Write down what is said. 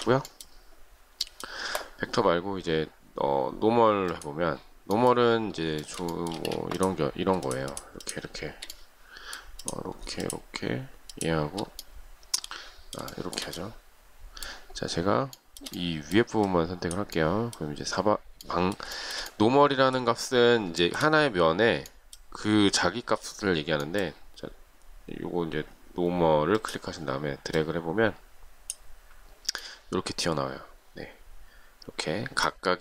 고요. 벡터 말고 이제 노멀 해보면, 노멀은 이제 뭐 이런 거예요. 이렇게 얘하고 이렇게 하죠. 자, 제가 이 위에 부분만 선택을 할게요. 그럼 이제 노멀이라는 값은 이제 하나의 면에 그 자기 값을 얘기하는데, 자, 요거 이제 노멀을 클릭하신 다음에 드래그를 해보면 이렇게 튀어나와요. 네, 이렇게 각각